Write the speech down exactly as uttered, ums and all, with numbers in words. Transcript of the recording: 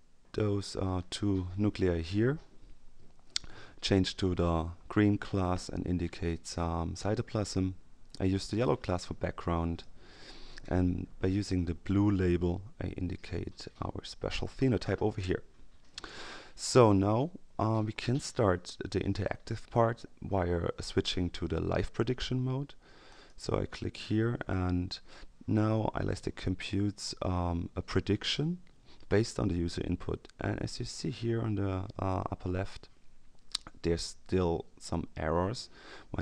those are two nuclei here. Change to the green class and indicate some cytoplasm. I use the yellow class for background, and by using the blue label I indicate our special phenotype over here. So now uh, we can start the interactive part via switching to the live prediction mode. So I click here, and now iLSTIC computes um, a prediction based on the user input. And as you see here on the uh, upper left, there's still some errors.